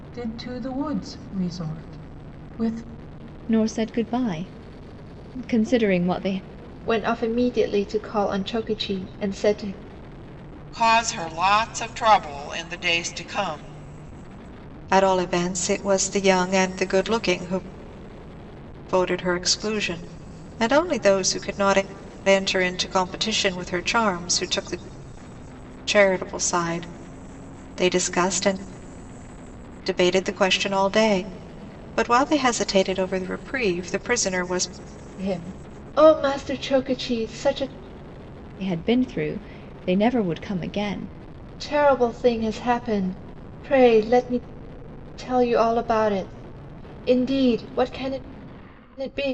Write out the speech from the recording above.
to the woods resort with... Nor said goodbye, considering what they... Went off immediately to call on Chokichi and said to him, cause her lots of trouble in the days to come. At all events, it was the young and the good-looking who voted her exclusion, and only those who could not enter into competition with her charms who took the charitable side. They discussed and debated the question all day, but while they hesitated over the reprieve, the prisoner was him. Oh, Master Chokichi, such a... They had been through, they never would come again. Terrible thing has happened. Pray, let me tell you all about it. Indeed, what can it be?